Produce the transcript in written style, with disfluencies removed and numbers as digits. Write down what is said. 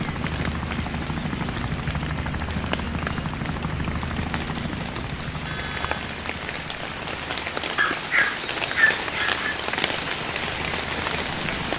(no speech)